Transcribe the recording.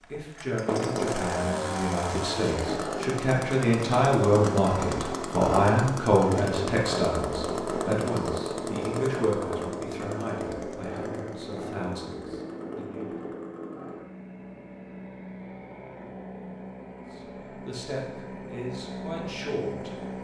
If Germany, Japan and the United States should capture the entire world market for iron, coal and textiles, at once the English workers would be thrown idle by hundreds of thousands. The step is quite short.